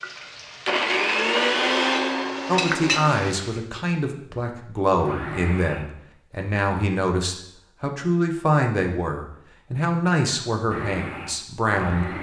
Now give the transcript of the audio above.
Velvety eyes with a kind of black glow in them, and now he noticed how truly fine they were, and how nice were her hands, brown